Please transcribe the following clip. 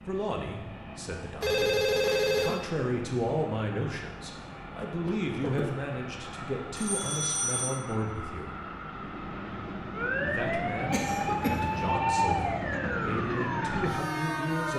"Trelawney," said the doctor, "contrary to all my notions, I believe you have managed to get 2 honest men on board with you. That man and John Silver, aged 200 years